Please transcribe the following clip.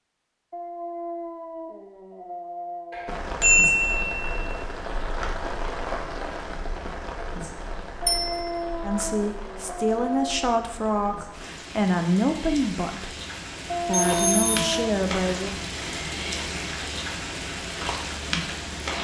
See, stealing a short frog and an open butt. Have no share, baby.